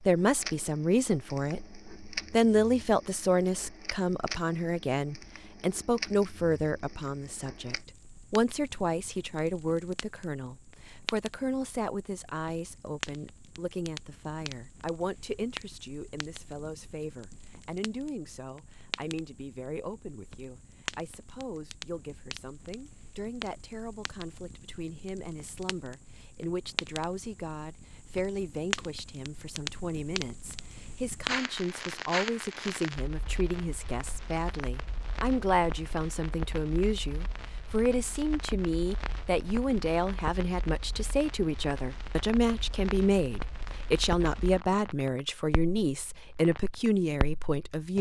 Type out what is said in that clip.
There must be some reason for it. Then Lily felt the soreness come upon her again, and spoke no further upon the subject. Once or twice he tried a word with the Colonel, for the Colonel sat with his eyes open, looking at the fire. "I want to interest you in this fellow's favor, and in doing so, I mean to be very open with you. I suppose you'll give her something?" During that terrible conflict between him and his slumber, in which the drowsy god fairly vanquished him for some 20 minutes, his conscience was always accusing him of treating his guests badly. "I'm glad you found something to amuse you, for it has seemed to me that you and Dale haven't had much to say to each other. Such a match can be made. It shall not be a bad marriage for your niece in a pecuniary point of view.